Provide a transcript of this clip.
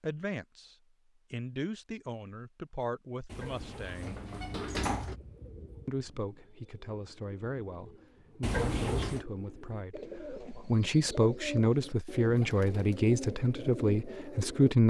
Advance. Induce the owner to part with the Mustang. Andrew spoke, he could tell a story very well, and Sasha listened to him with pride. When she spoke, she noticed with fear and joy that he gazed attentively and scrutinized